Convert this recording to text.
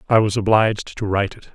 I was obliged to write it.